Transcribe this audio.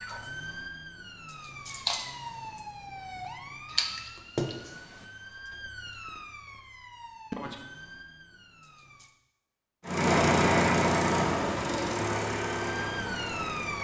(no speech)